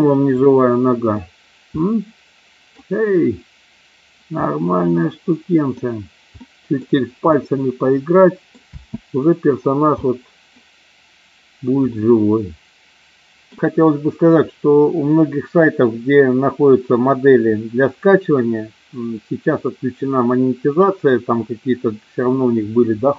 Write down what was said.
вам не живая нога? Эй, нормальная штукенция. Теперь пальцами поиграть, уже персонаж вот будет живой. Хотелось бы сказать, что у многих сайтов, где находятся модели для скачивания, сейчас отключена монетизация, там какие-то все равно у них были доходы.